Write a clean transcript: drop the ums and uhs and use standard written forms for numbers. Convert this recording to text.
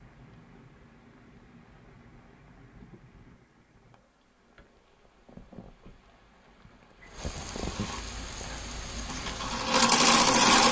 (no speech)